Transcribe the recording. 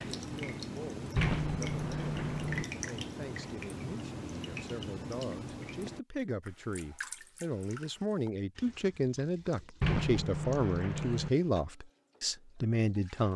Thanksgiving we have several dogs who chased a pig up a tree, and only this morning ate 2 chickens and a duck and chased a farmer into his hayloft, demanded Tom.